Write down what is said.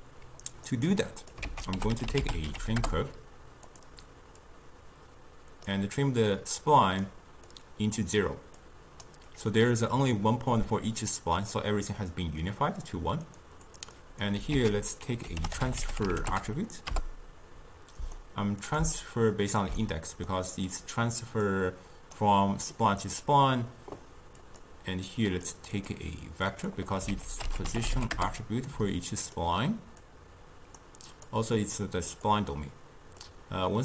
To do that, I'm going to take a trim curve and trim the spline into 0. So there is only 1 point for each spline, so everything has been unified to 1. And here, let's take a transfer attribute. Transfer based on the index because it's transfer from spline to spline. And here, let's take a vector because it's position attribute for each spline. Also, it's the spline domain.